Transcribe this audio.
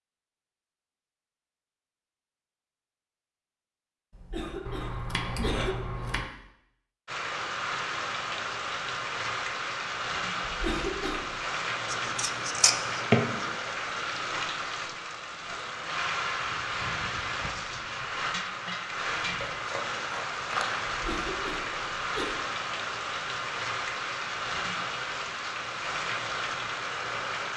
(no speech)